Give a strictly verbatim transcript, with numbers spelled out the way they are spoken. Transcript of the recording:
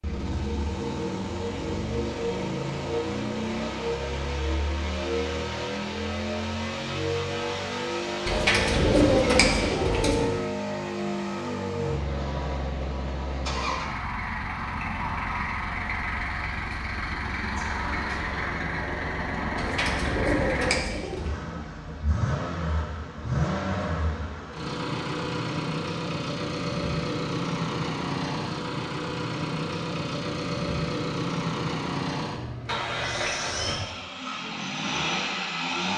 (no speech)